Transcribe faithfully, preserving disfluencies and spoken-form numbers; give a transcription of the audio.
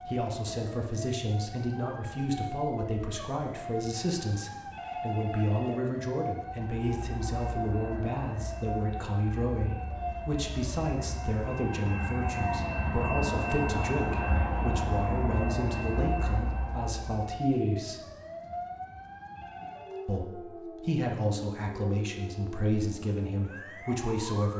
He also sent for physicians and did not refuse to follow what they prescribed for his assistance, and went beyond the river Jordan and bathed himself in the warm baths that were at Khali Roe, which, besides their other general virtues, were also fit to drink, which water runs into the lake called Asphaltiris. He had also acclamations and praises given him, which way soever